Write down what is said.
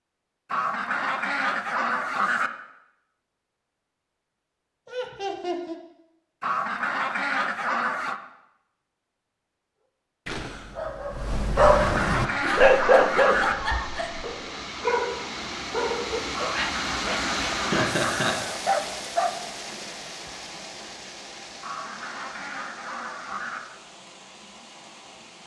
(no speech)